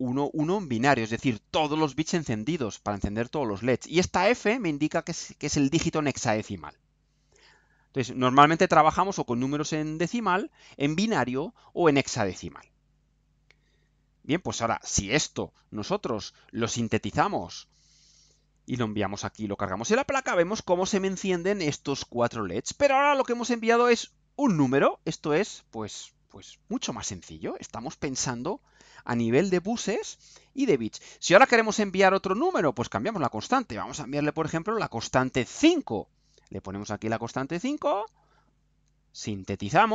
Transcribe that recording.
1 en binario, es decir, todos los bits encendidos para encender todos los LEDs. Y esta F me indica que es el dígito en hexadecimal. Entonces, normalmente trabajamos o con números en decimal, en binario o en hexadecimal. Bien, pues ahora, si esto nosotros lo sintetizamos y lo enviamos aquí, lo cargamos en la placa, vemos cómo se me encienden estos 4 LEDs. Pero ahora lo que hemos enviado es un número. Esto es, pues mucho más sencillo. Estamos pensando a nivel de buses y de bits. Si ahora queremos enviar otro número, pues cambiamos la constante. Vamos a enviarle, por ejemplo, la constante 5. Le ponemos aquí la constante 5, sintetizamos.